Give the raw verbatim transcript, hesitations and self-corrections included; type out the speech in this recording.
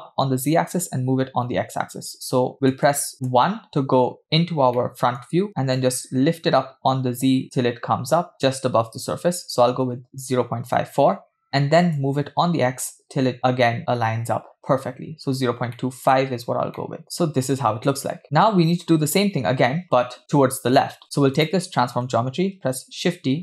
on the z-axis and move it on the x-axis. So we'll press one to go into our front view and then just lift it up on the z till it comes up just above the surface. So I'll go with zero point five four and then move it on the x till it again aligns up perfectly. So zero point two five is what I'll go with. So this is how it looks like. Now we need to do the same thing again, but towards the left. So we'll take this transform geometry, press Shift D,